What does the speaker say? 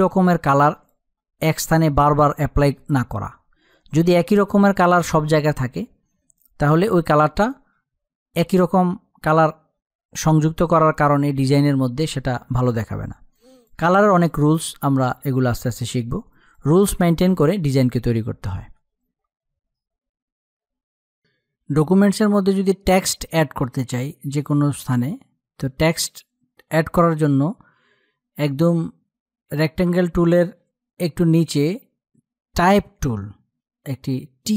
রকমের কালার এক স্থানে বারবার অ্যাপ্লাই না করা। যদি একই রকমের কালার সব জায়গায় থাকে তাহলে ওই কালারটা একই রকম কালার সংযুক্ত করার কারণে ডিজাইনের মধ্যে সেটা ভালো দেখাবে না। কালারের অনেক রুলস আমরা এগুলো আস্তে আস্তে শিখব। রুলস মেনটেন করে ডিজাইনকে তৈরি করতে হয়। ডকুমেন্টসের মধ্যে যদি টেক্সট অ্যাড করতে চাই যে কোনো স্থানে, তো টেক্সট অ্যাড করার জন্য একদম রেক্ট্যাঙ্গেল টুলের একটু নিচে টাইপ টুল, একটি টি